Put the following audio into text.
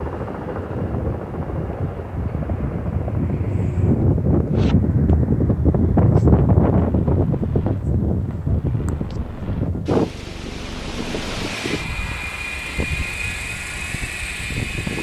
(no speech)